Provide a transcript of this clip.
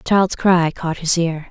child's cry caught his ear.